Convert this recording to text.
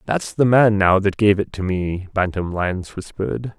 That's the man now that gave it to me, Bantam Lyons whispered.